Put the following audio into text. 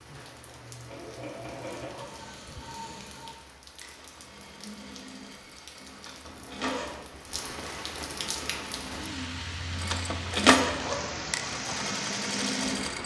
(no speech)